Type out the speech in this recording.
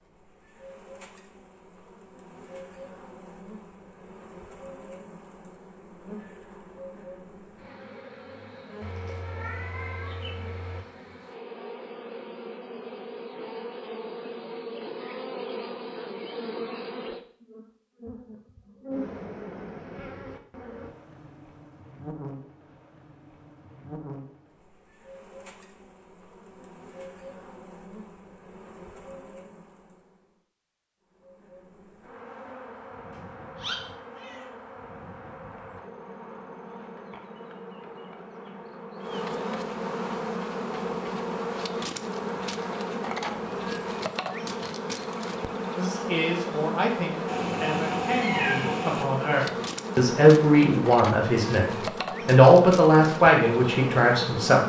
This is, or I think, ever can be upon earth. Is every one of his men, and all but the last wagon which he drives himself.